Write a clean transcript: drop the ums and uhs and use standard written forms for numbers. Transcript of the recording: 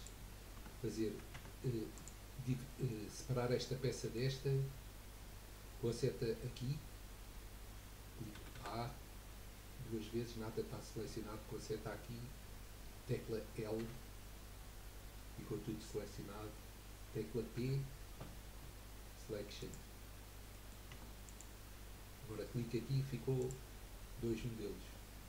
fazer, separar esta peça desta, com a seta aqui, clico A, 2 vezes, nada está selecionado, com a seta aqui, tecla L, ficou tudo selecionado, tecla P, Selection. Agora clico aqui e ficou 2 modelos.